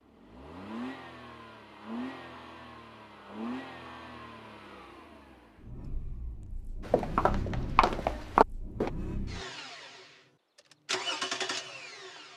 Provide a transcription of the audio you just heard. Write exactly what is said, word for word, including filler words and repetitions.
(no speech)